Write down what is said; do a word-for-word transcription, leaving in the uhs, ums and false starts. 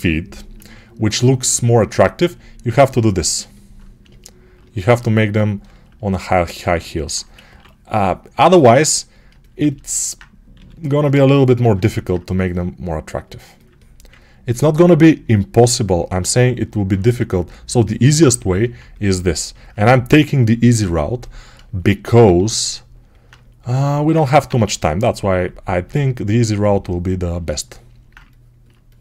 feet, which looks more attractive, you have to do this. You have to make them on high, high heels. Uh, otherwise, it's gonna be a little bit more difficult to make them more attractive. It's not gonna be impossible, I'm saying it will be difficult. So the easiest way is this. And I'm taking the easy route because uh, we don't have too much time. That's why I think the easy route will be the best.